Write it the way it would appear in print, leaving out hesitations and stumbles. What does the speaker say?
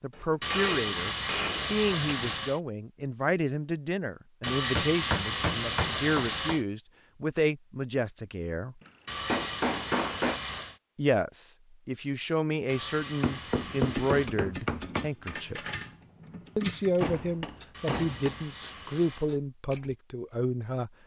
The procurator, seeing he was going, invited him to dinner, an invitation which Musketeer refused with a majestic air. "Yes, if you show me a certain embroidered handkerchief." See over him that he didn't scruple in public to own her